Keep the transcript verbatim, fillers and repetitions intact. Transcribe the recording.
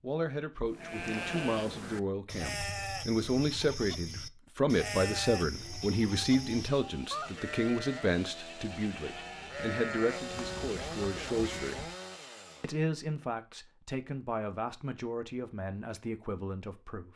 Waller had approached within two miles of the royal camp, and was only separated from it by the Severn when he received intelligence that the king was advanced to Bewdley, and had directed his course towards Shrewsbury. It is, in fact, taken by a vast majority of men as the equivalent of proof.